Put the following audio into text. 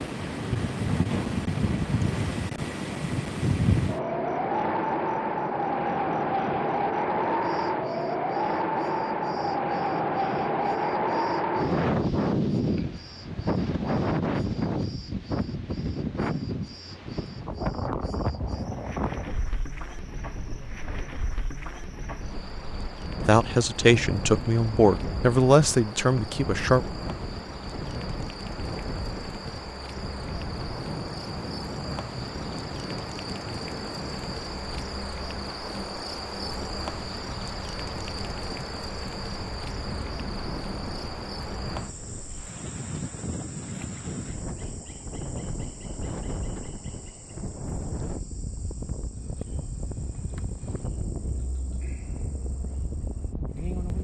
Without hesitation, took me on board. Nevertheless, they determined to keep a sharp